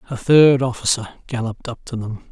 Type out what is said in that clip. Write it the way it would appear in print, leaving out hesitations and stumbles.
A third officer galloped up to them.